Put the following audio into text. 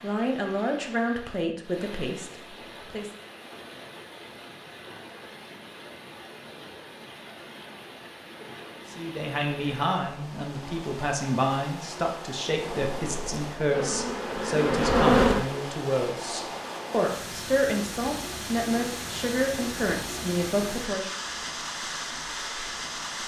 Line a large round plate with the paste. Place See, they hang me high, and the people passing by stop to shake their fists and curse, so it is come to worse. 4. Stir in salt, nutmeg, sugar, and currants in the above proportion.